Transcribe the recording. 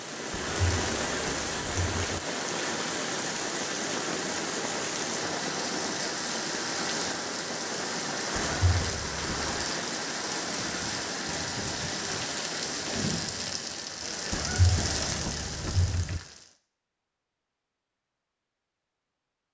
(no speech)